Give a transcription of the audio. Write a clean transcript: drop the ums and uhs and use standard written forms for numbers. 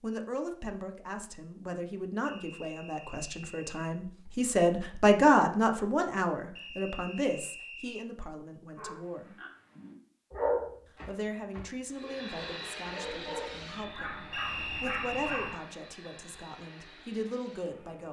When the Earl of Pembroke asked him whether he would not give way on that question for a time, he said, "By God, not for 1 hour," and upon this he and the Parliament went to war. Of their having treasonably invited the Scottish people to come and help him. With whatever object he went to Scotland, he did little good by going.